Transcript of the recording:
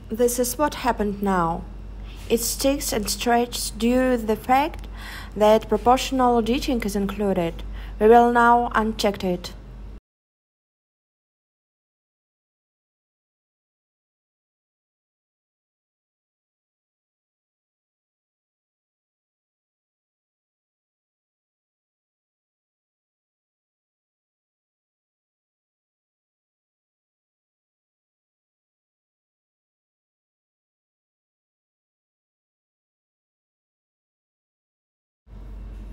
This is what happened now. It sticks and stretches due to the fact that proportional editing is included. We will now uncheck it.